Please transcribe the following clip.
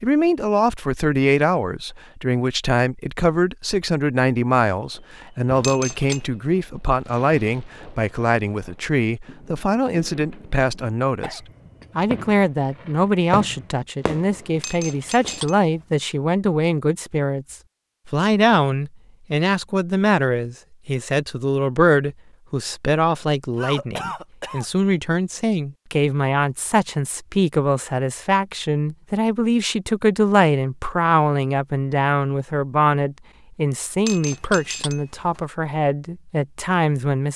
It remained aloft for 38 hours, during which time it covered 690 miles, and although it came to grief upon alighting by colliding with a tree, the final incident passed unnoticed. I declared that nobody else should touch it, and this gave Peggotty such delight that she went away in good spirits. "Fly down and ask what the matter is," he said to the little bird, who sped off like lightning, and soon returned saying, "Gave my aunt such unspeakable satisfaction that I believe she took a delight in prowling up and down with her bonnet insanely perched on the top of her head at times when Mr.